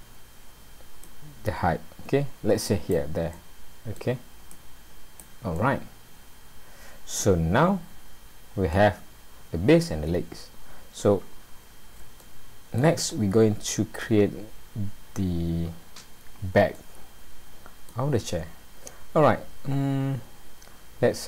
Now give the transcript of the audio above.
the height. Okay, let's say here, there. Okay, all right. So now we have the base and the legs. So next we're going to create the back of the chair. All right, let's